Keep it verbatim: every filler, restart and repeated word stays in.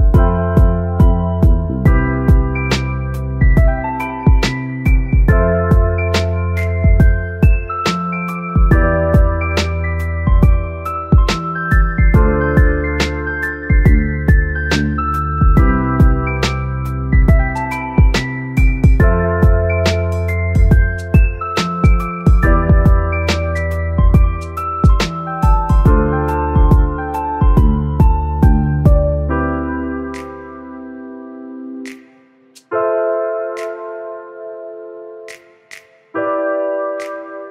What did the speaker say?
(no speech)